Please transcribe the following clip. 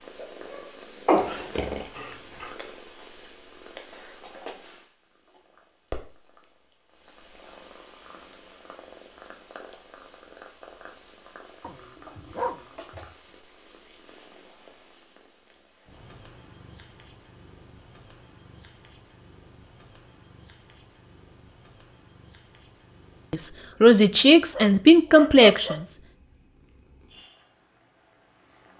Rosy cheeks and pink complexions.